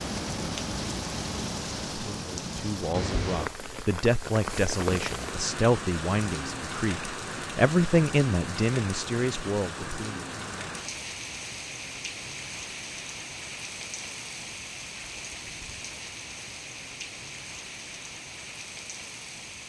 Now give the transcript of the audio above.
Two walls of rock, the death-like desolation, the stealthy windings of the creek, everything in that dim and mysterious world between them.